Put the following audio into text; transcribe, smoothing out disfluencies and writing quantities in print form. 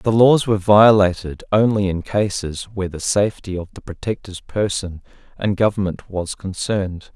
The laws were violated only in cases where the safety of the protector's person and government was concerned.